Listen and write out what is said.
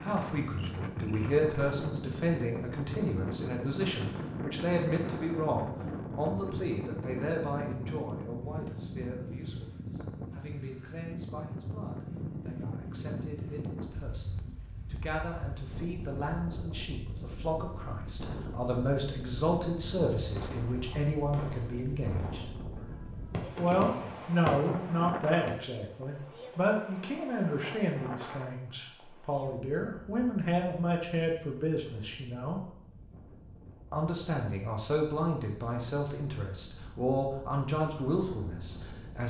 How frequently do we hear persons defending a continuance in a position which they admit to be wrong, on the plea that they thereby enjoy a wider sphere of usefulness? Having been cleansed by his blood, they are accepted in his person. To gather and to feed the lambs and sheep of the flock of Christ are the most exalted services in which anyone can be engaged. Well, no, not that exactly. But you can't understand these things, Polly dear. Women haven't much head for business, you know. Understanding are so blinded by self-interest or unjudged willfulness as